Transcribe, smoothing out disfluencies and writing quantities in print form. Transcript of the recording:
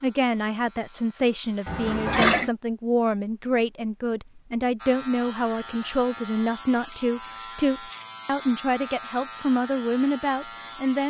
Again I had that sensation of being against something warm and great and good, and I don't know how I controlled it enough not to out and try to get help from other women about, and then